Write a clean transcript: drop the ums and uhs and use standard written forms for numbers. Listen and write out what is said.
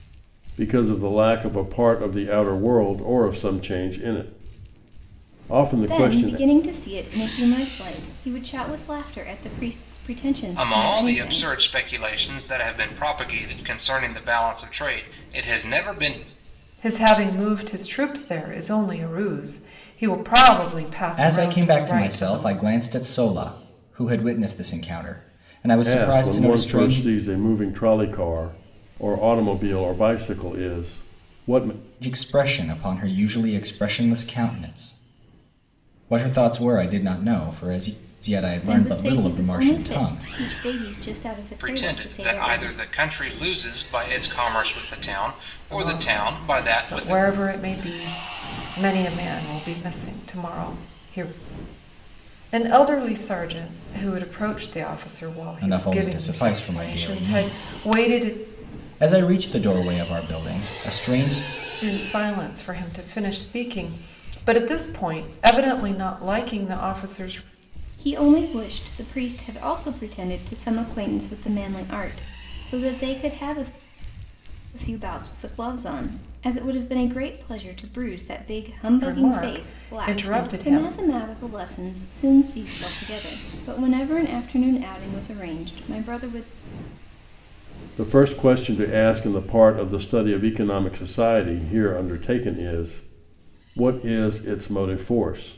because of the lack of a part of the outer world or of some change in it. Often the question... beginning to see it in a humorous light, he would shout with laughter at the priest's pretensions. Among all the absurd speculations that have been propagated concerning the balance of trade, it has never been... His having moved his troops there is only a ruse. He will probably pass... As I came back to myself, I glanced at Sola, who had witnessed this encounter, and I was surprised to notice... When one first sees a moving trolley car, or automobile or bicycle is, what... expression upon her usually expressionless countenance. What her thoughts were I did not know, for as yet I had learned but little of the Martian tongue. Pretended that either the country loses by its commerce with the town, or the town by that with the... wherever it may be, many a man will be missing tomorrow. Here. An elderly sergeant who had approached the officer while he was giving these explanations had waited... As I reached the doorway of our building, a strange... in silence for him to finish speaking. But at this point, evidently not liking the officer's... He only wished the priest had also pretended to some acquaintance with the manly art, so that they could have a few bouts with the gloves on, as it would have been a great pleasure to bruise that big, humbugging face black. Interrupted him. The mathematical lessons soon ceased altogether, but whenever an afternoon outing was arranged, my brother would... The first question to ask in the part of the study of economic society here undertaken is, what is its motive force?